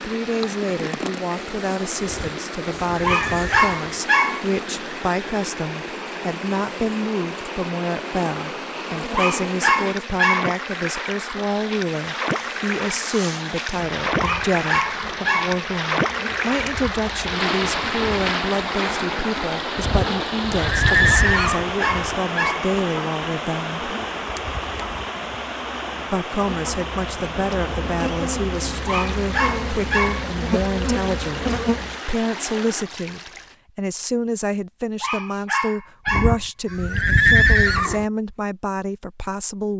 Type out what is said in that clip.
3 days later he walked without assistance to the body of Barkilphedro, which, by custom, had not been moved from where it fell, and placing his sword upon the neck of his erstwhile ruler, he assumed the title of Jeddah of Wargoon. My introduction to these cruel and bloodthirsty people is but an index to the scenes I witnessed almost daily while with them. Barkilphedro had much the better of the battle, as he was stronger, quicker, and more intelligent. Apparent solicitude, and as soon as I had finished the monster rushed to me and carefully examined my body for possible